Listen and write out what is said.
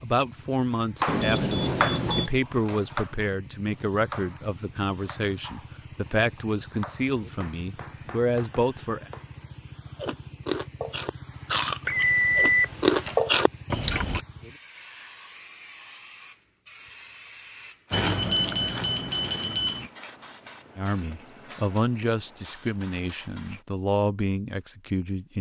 About 4 months afterward, a paper was prepared to make a record of the conversation. The fact was concealed from me, whereas both for army of unjust discrimination, the law being executed